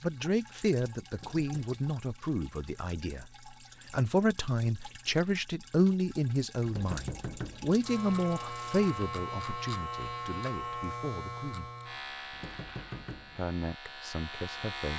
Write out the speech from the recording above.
But Drake feared that the Queen would not approve of the idea, and for a time cherished it only in his own mind, waiting a more favourable opportunity to lay it before the Queen. Her neck, some kiss her face,